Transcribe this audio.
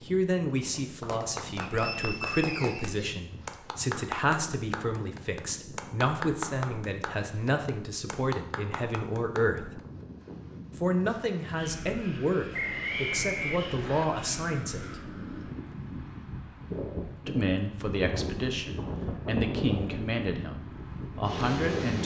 Here then we see philosophy brought to a critical position, since it has to be firmly fixed, notwithstanding that it has nothing to support it in heaven or earth. For nothing has any worth except what the law assigns it. Men for the expedition, and the king commanded him 120